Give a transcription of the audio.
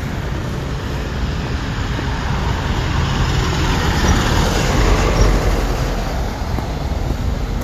(no speech)